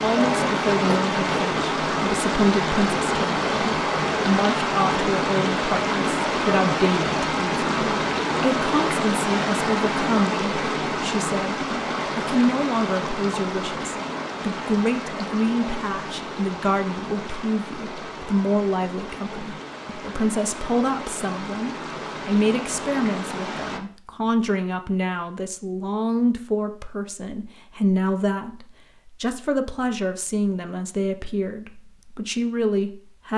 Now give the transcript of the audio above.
Almost before the moon had fetched, the disappointed princess came, and marched off to her own apartments without deigning to answer her. "Your constancy has overcome me," she said. "I can no longer oppose your wishes. The great green patch in the garden will prove you the more lively company." The princess pulled up some of them and made experiments with them, conjuring up now this longed-for person and now that, just for the pleasure of seeing them as they appeared. But she really